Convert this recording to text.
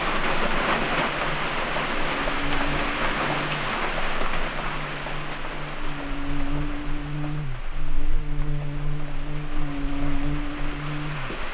(no speech)